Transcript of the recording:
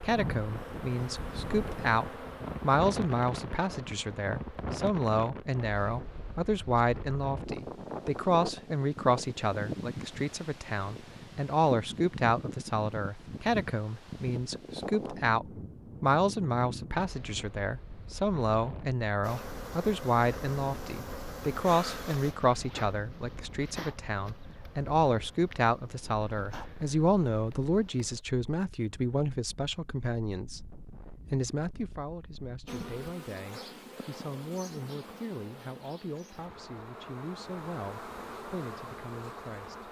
Catacomb means scooped out. Miles and miles of passages are there, some low and narrow, others wide and lofty. They cross and recross each other like the streets of a town, and all are scooped out of the solid earth. Catacomb means scooped out. Miles and miles of passages are there, some low and narrow, others wide and lofty. They cross and recross each other like the streets of a town, and all are scooped out of the solid earth. As you all know, the Lord Jesus chose Matthew to be one of his special companions. And as Matthew followed his master day by day, he saw more and more clearly how all the old prophecies which he knew so well pointed to the coming of Christ.